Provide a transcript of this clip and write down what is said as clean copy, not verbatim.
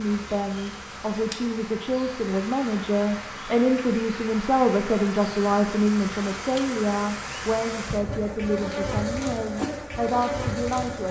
meet them, also choosing the chosen was manager, and introducing himself as having just arrived in England from Australia, where he said he had been living for some years. I'd asked to be allowed to